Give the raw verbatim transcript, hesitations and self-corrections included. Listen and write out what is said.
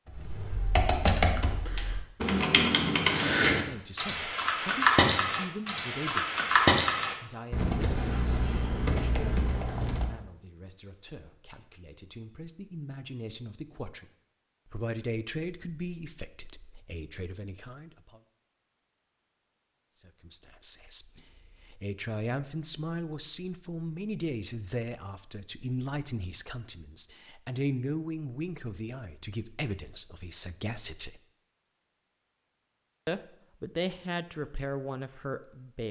Going to say, have you tried even with a book? Diet plan of the restaurateur calculated to impress the imagination of the quadri, provided a trade could be effected, a trade of any kind upon circumstances. A triumphant smile was seen for many days thereafter to enlighten his countenance, and a knowing wink of the eye to give evidence of his sagacity. But they had to repair one of her